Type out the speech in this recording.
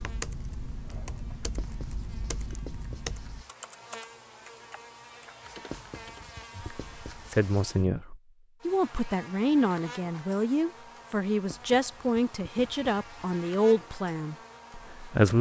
said Monseigneur. You won't put that rein on again, will you? For he was just going to hitch it up on the old plan. As